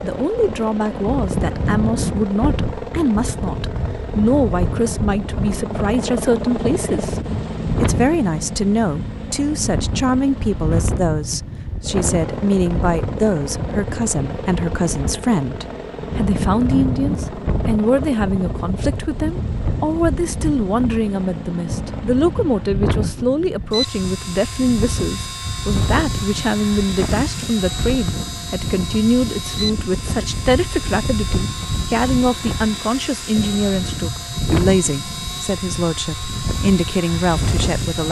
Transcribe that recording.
The only drawback was that Amos would not and must not know why Chris might be surprised at certain places. "It's very nice to know two such charming people as those," she said, meaning by those her cousin and her cousin's friend. Had they found the Indians? And were they having a conflict with them? Or were they still wandering amid the mist? The locomotive, which was slowly approaching with deafening whistles, was that which, having been detached from the train, had continued its route with such terrific rapidity, carrying off the unconscious engineer and stoke. "Lazy," said his lordship, indicating Ralph Touchett with a